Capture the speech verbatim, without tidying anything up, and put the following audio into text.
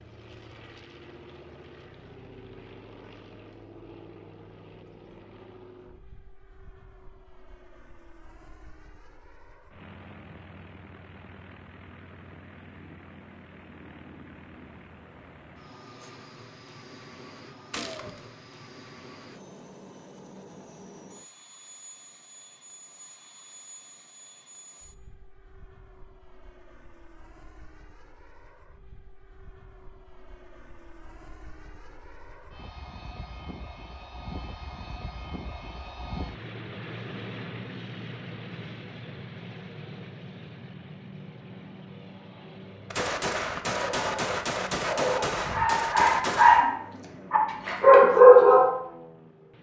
(no speech)